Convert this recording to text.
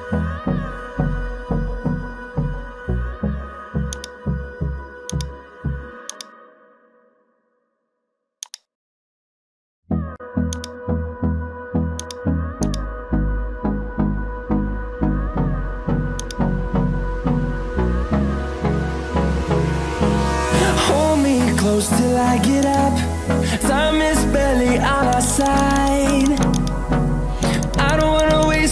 Till I get up, time is barely on our side.